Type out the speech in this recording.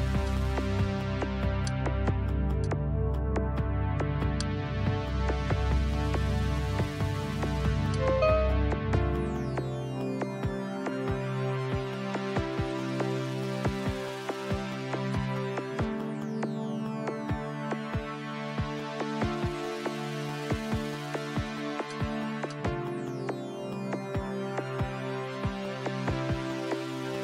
(no speech)